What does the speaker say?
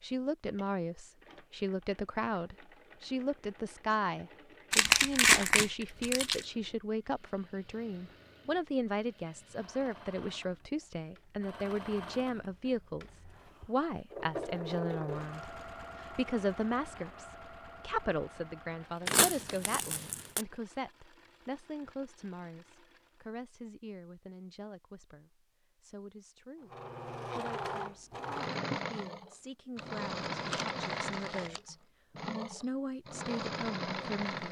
She looked at Marius. She looked at the crowd. She looked at the sky. It seemed as though she feared that she should wake up from her dream. One of the invited guests observed that it was Shrove Tuesday, and that there would be a jam of vehicles. "Why?" asked M. Gillenormand. "Because of the maskers." "Capital," said the grandfather. "Let us go that way." And Cosette, nestling close to Marius, caressed his ear with an angelic whisper. "So it is true." Seeking flowers for chipmunks and the birds, and then Snow White stayed at home with her mother.